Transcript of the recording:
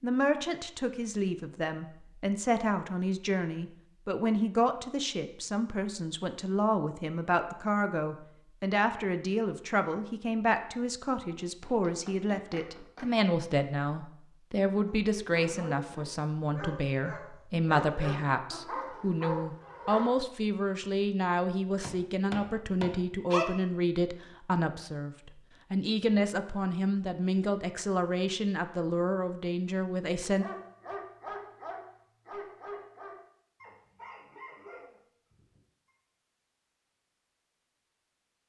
The merchant took his leave of them and set out on his journey, but when he got to the ship some persons went to law with him about the cargo, and after a deal of trouble he came back to his cottage as poor as he had left it. The man was dead now. There would be disgrace enough for someone to bear, a mother perhaps, who knew. Almost feverishly now he was seeking an opportunity to open and read it unobserved. An eagerness upon him that mingled exhilaration at the lure of danger with a sense